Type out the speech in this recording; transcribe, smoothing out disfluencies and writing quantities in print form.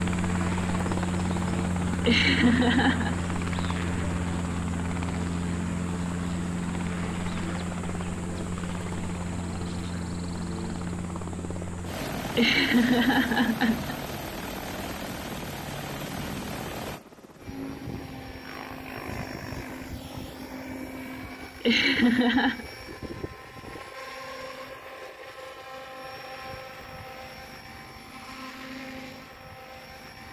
(no speech)